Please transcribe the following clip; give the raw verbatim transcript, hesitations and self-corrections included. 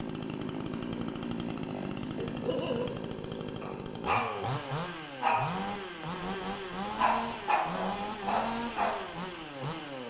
(no speech)